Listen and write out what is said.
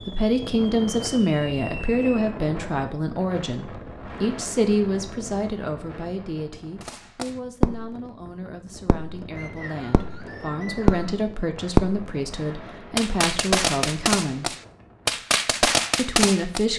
The petty kingdoms of Sumeria appear to have been tribal in origin. Each city was presided over by a deity who was the nominal owner of the surrounding arable land. Farms were rented or purchased from the priesthood, and pasture was held in common. Between a fish